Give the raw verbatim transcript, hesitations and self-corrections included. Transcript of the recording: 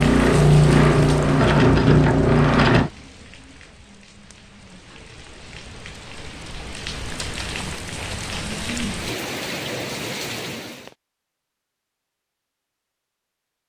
(no speech)